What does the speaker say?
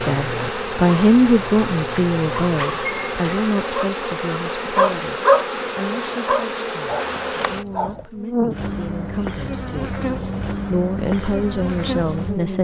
said, "By him who brought me to your abode, I will not taste of your hospitality, unless you pledge to me that you will not permit me to be an encumbrance to you, nor impose on yourselves necessities